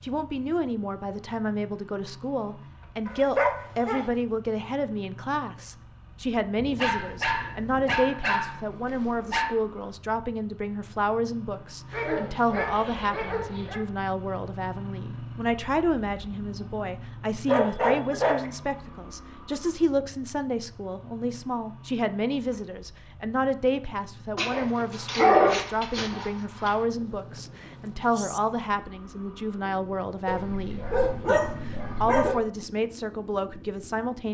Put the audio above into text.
She won't be new anymore by the time I'm able to go to school, and Gil, everybody will get ahead of me in class. She had many visitors, and not a day passed without one or more of the schoolgirls dropping in to bring her flowers and books, and tell her all the happenings in the juvenile world of Avonlea. When I try to imagine him as a boy, I see him with gray whiskers and spectacles, just as he looks in Sunday school, only small. She had many visitors, and not a day passed without one or more of the schoolgirls dropping in to bring her flowers and books, and tell her all the happenings in the juvenile world of Avonlea. All before the dismayed circle below could give a simultaneous